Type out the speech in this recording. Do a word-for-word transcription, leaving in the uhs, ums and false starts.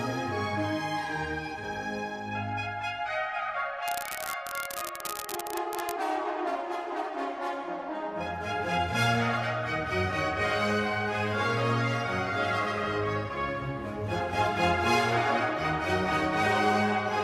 (no speech)